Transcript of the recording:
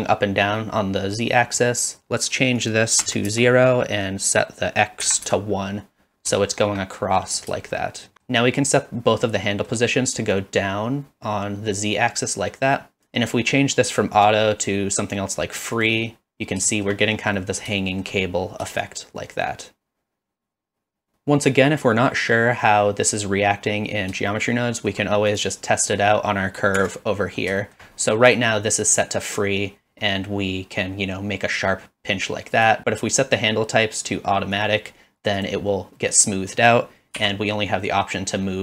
up and down on the z-axis. Let's change this to 0 and set the x to 1, so it's going across like that. Now we can set both of the handle positions to go down on the z-axis like that. And if we change this from auto to something else like free, you can see we're getting kind of this hanging cable effect like that. Once again, if we're not sure how this is reacting in geometry nodes, we can always just test it out on our curve over here. So right now this is set to free and we can, make a sharp pinch like that. But if we set the handle types to automatic, then it will get smoothed out and we only have the option to move